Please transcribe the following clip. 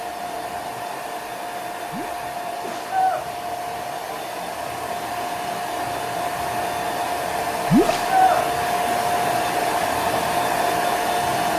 (no speech)